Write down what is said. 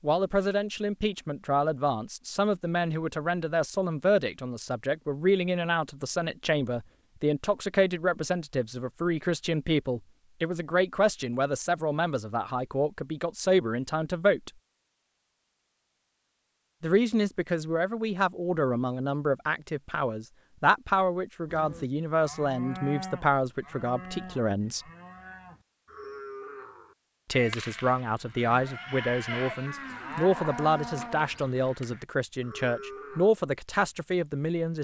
While the presidential impeachment trial advanced, some of the men who were to render their solemn verdict on the subject were reeling in and out of the Senate chamber, the intoxicated representatives of a free Christian people. It was a great question whether several members of that High Court could be got sober in time to vote. The reason is because wherever we have order among a number of active powers, that power which regards the universal end moves the powers which regard particular ends. Tears it has wrung out of the eyes of widows and orphans, nor for the blood it has dashed on the altars of the Christian Church, nor for the catastrophe of the millions